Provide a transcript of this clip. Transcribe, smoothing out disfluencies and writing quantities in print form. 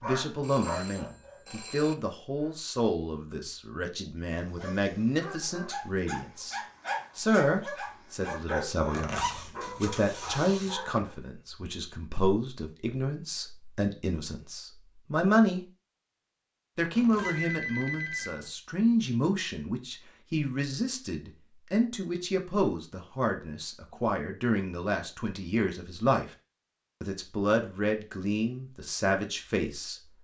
Bishop alone remained. He filled the whole soul of this wretched man with a magnificent radiance. "Sir," said the little Savoyard, with that childish confidence which is composed of ignorance and innocence, "my money." There came over him at moments a strange emotion which he resisted and to which he opposed the hardness acquired during the last 20 years of his life, with its blood red gleam, the savage face.